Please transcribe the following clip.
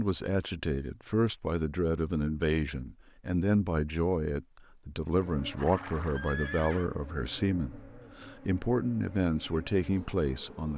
was agitated, first by the dread of an invasion, and then by joy at the deliverance wrought for her by the valor of her seamen. Important events were taking place on the